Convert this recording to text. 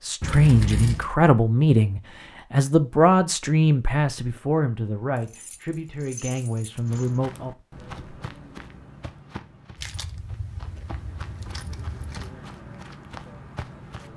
strange and incredible meeting. As the broad stream passed before him to the right, tributary gangways from the remote...